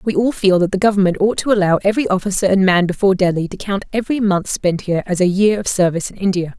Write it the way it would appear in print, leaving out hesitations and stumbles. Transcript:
We all feel that the government ought to allow every officer and man before Delhi to count every month spent here as a year of service in India.